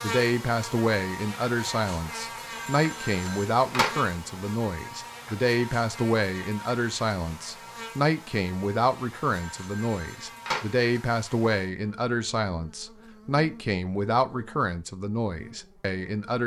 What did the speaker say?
The day passed away in utter silence. Night came without recurrence of the noise. The day passed away in utter silence. Night came without recurrence of the noise. The day passed away in utter silence. Night came without recurrence of the noise. In utter